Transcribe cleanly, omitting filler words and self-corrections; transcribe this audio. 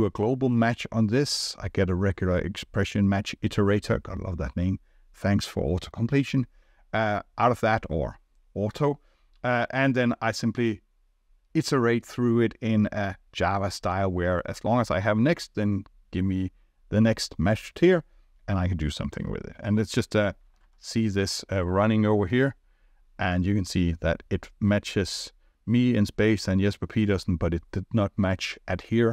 a global match on this. I get a regular expression match iterator. God, I love that name. Thanks for auto completion. Out of that, or auto. And then I simply iterate through it in a Java style, where as long as I have next, then give me the next matched here, and I can do something with it. And let's just see this running over here. And you can see that it matches me in space and Jesper Petersen, but it did not match at here.